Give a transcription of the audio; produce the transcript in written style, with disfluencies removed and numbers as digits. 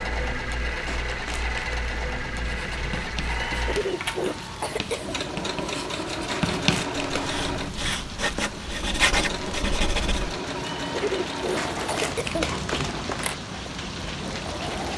(no speech)